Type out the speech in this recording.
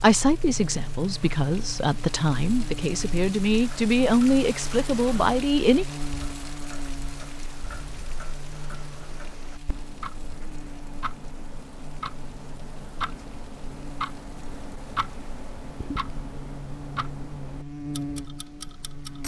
I cite these examples because, at the time, the case appeared to me to be only explicable by the